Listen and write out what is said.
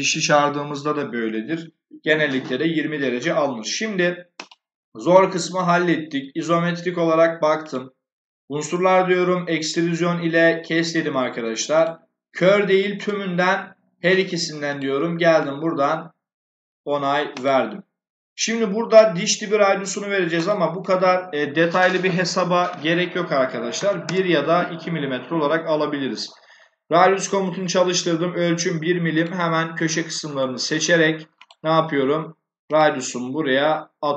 Dişli çağırdığımızda da böyledir. Genellikle de 20 derece alınır. Şimdi zor kısmı hallettik. İzometrik olarak baktım. Unsurlar diyorum. Ekstrüzyon ile kes dedim arkadaşlar. Kör değil tümünden her ikisinden diyorum. Geldim buradan onay verdim. Şimdi burada diş dibi radyusunu vereceğiz ama bu kadar detaylı bir hesaba gerek yok arkadaşlar. 1 ya da 2 mm olarak alabiliriz. Radyus komutunu çalıştırdım. Ölçüm 1 milim. Hemen köşe kısımlarını seçerek ne yapıyorum? Radyusumu buraya atıyorum.